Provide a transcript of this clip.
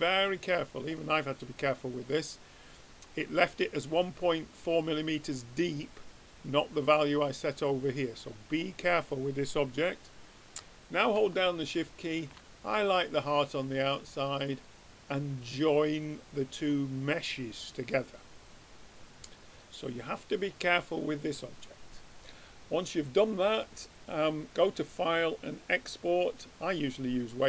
very careful. Even I've had to be careful with this. It left it as 1.4 millimeters deep, not the value I set over here. So be careful with this object. Now hold down the shift key, highlight the heart on the outside, and join the two meshes together. So you have to be careful with this object. Once you've done that, go to File and Export. I usually use